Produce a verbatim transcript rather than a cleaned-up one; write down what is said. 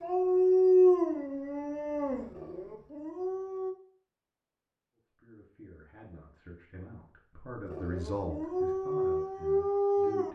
Spirit of fear had not searched him out. Part of the result is thought of as due